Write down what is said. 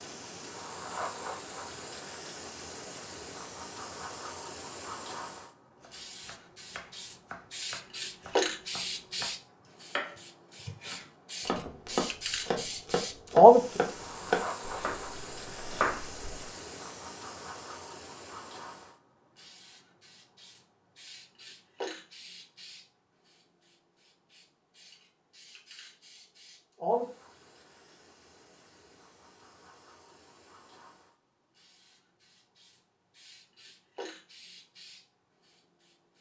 (no speech)